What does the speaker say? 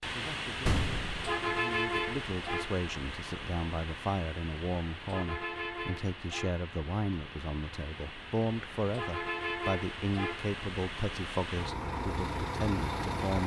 Little persuasion to sit down by the fire in a warm corner and take his share of the wine that was on the table, formed forever by the incapable pettifoggers who had pretended to form